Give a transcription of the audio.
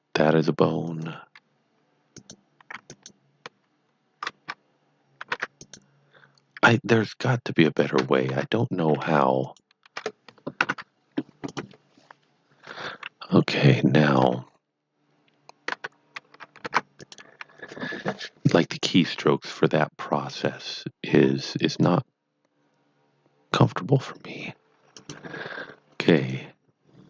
That is a bone. There's got to be a better way. I don't know how. Okay, now, like the keystrokes for that process is not comfortable for me. Okay,